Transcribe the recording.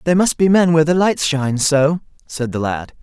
"They must be men where the lights shine so," said the lad.